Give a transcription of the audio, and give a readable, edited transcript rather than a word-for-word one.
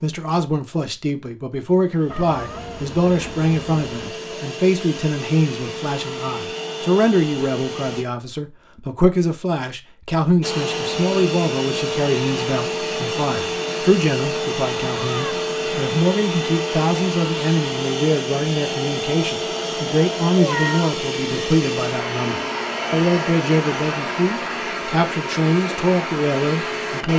Mr. Osborne flushed deeply, but before he could reply, his daughter sprang in front of him and faced Lieutenant Haines with flashing eye. "Surrender, you rebel!" cried the officer. But quick as a flash, Calhoun snatched a small revolver which he carried in his belt, and fired. "True, General," replied Calhoun. "But if Morgan can keep thousands of the enemy in the rear guarding their communications, the great armies of the North will be depleted by that number." Railroad bridge over Baker Creek, captured trains, tore up the railroad, and